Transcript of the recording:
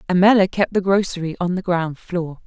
Amela kept the grocery on the ground floor.